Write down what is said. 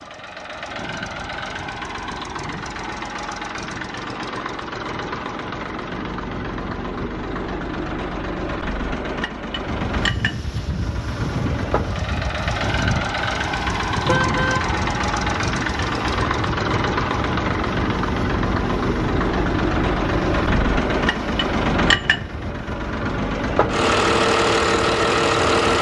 (no speech)